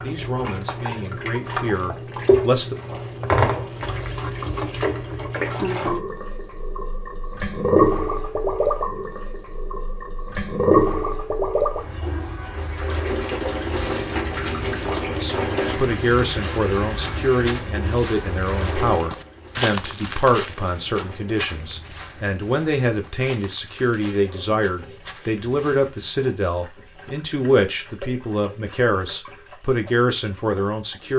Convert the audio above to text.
These Romans, being in great fear, lest put a garrison for their own security and held it in their own power, them to depart upon certain conditions. And when they had obtained the security they desired, they delivered up the citadel, into which the people of Machaerus put a garrison for their own security.